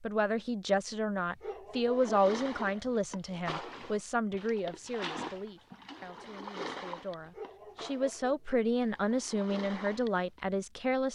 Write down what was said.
but whether he jested or not, Theo was always inclined to listen to him, with some degree of serious belief, to amuse Theodora. She was so pretty and unassuming in her delight at his careless